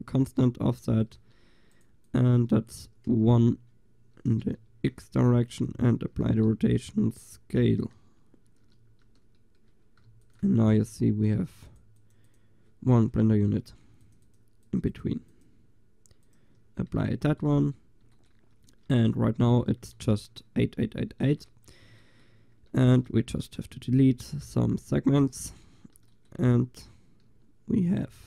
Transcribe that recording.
constant offset, and that's 1 in the x direction, and apply the rotation scale. And now you see we have 1 Blender unit in between. Apply that one, and right now it's just 8888, and we just have to delete some segments, and we have